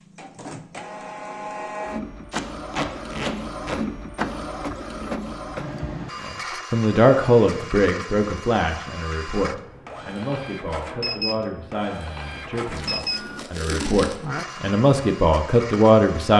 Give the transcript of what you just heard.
From the dark hull of the brig broke a flash and a report, and a musket ball cut the water beside them and a chirping bell, and a report, and a musket ball cut the water beside